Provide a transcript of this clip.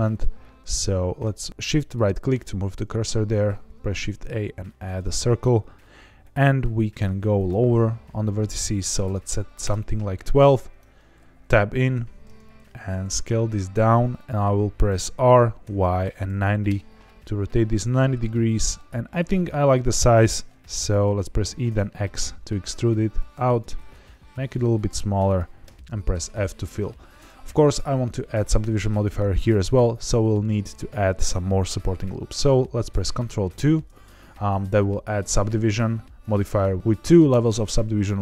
So let's shift right click to move the cursor there, press shift A and add a circle, and we can go lower on the vertices. So let's set something like 12, tab in and scale this down, and I will press R, Y and 90 to rotate this 90 degrees, and I think I like the size, so let's press E then X to extrude it out, make it a little bit smaller and press F to fill. Of course I want to add subdivision modifier here as well, so we'll need to add some more supporting loops. So let's press Ctrl 2, that will add subdivision modifier with 2 levels of subdivision